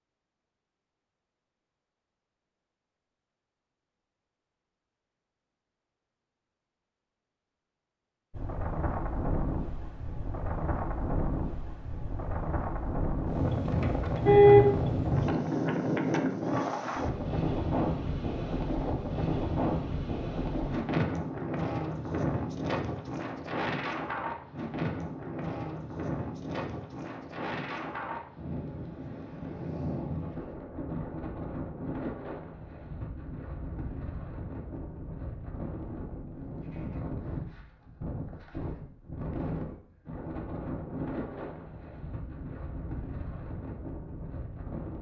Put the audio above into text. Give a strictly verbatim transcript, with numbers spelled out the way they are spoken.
(no speech)